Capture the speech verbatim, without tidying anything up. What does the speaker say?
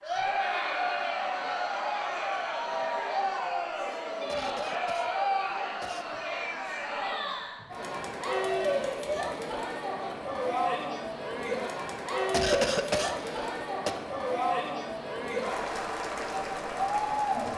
(no speech)